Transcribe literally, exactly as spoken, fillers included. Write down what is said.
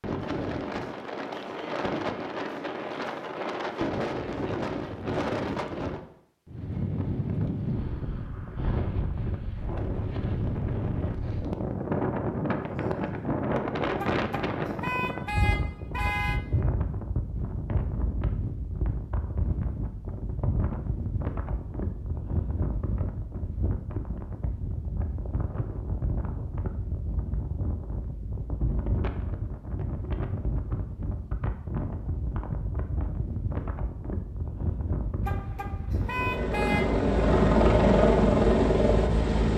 (no speech)